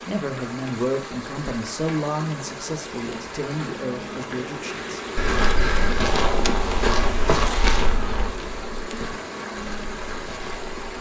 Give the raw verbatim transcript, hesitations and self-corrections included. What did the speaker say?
Never had men worked in companies so long and successfully tilling the earth as the Egyptians.